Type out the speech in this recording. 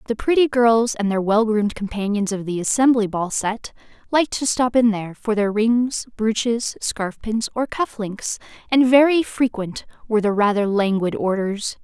The pretty girls and their well-groomed companions of the assembly ball set liked to stop in there for their rings, brooches, scarf pins, or cufflinks, and very frequent were the rather languid orders,